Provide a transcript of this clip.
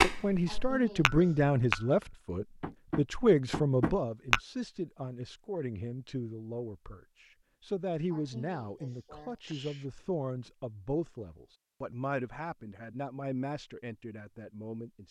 But when he started to bring down his left foot, the twigs from above insisted on escorting him to the lower perch, so that he was now in the clutches of the thorns of both levels. What might have happened had not my master entered at that moment and